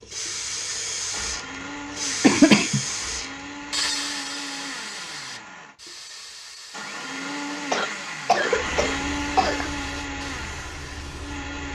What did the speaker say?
(no speech)